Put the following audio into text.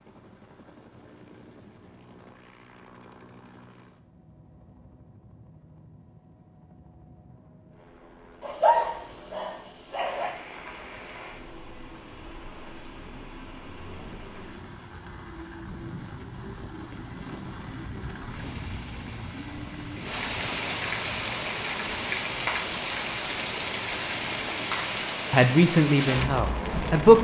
had recently been held. A book